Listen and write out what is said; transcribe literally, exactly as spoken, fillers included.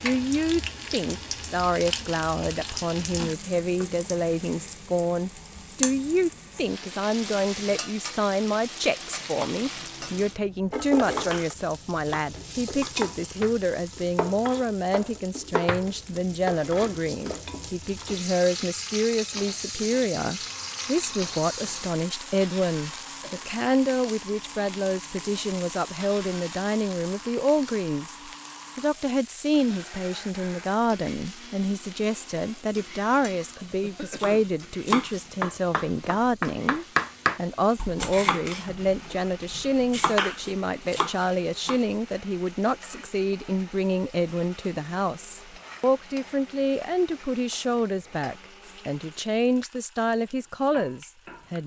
"Do you think," Darius glowered upon him with heavy, desolating scorn, "do you think as I'm going to let you sign my cheques for me? You're taking too much on yourself, my lad." He pictured this Hilda as being more romantic and strange than Janet Orgreave. He pictured her as mysteriously superior. This was what astonished Edwin: the candour with which Bradlaugh's position was upheld in the dining room of the Orgreaves. The doctor had seen his patient in the garden, and he suggested that if Darius could be persuaded to interest himself in gardening, and Osmond Orgreave had lent Janet a shilling so that she might bet Charlie a shilling that he would not succeed in bringing Edwin to the house, to walk differently, and to put his shoulders back, and to change the style of his collars. Had